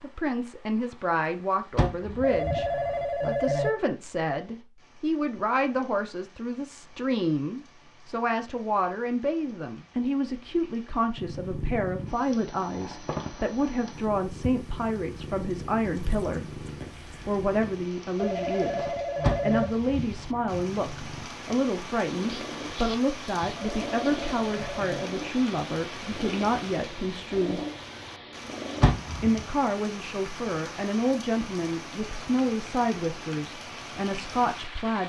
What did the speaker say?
The prince and his bride walked over the bridge, but the servant said he would ride the horses through the stream so as to water and bathe them. And he was acutely conscious of a pair of violet eyes that would have drawn St. Pyrates from his iron pillar, or whatever the illusion is, and of the lady's smile and look, a little frightened, but a look that, with the ever-coward heart of a true lover, he could not yet construe. In the car was a chauffeur and an old gentleman with snowy side whiskers and a Scotch plaid